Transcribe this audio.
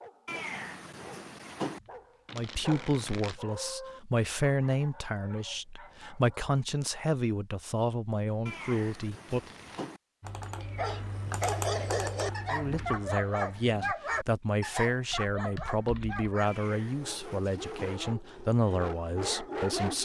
My pupils worthless, my fair name tarnished, my conscience heavy with the thought of my own cruelty, but how little thereof yet, that my fair share may probably be rather a useful education than otherwise, by some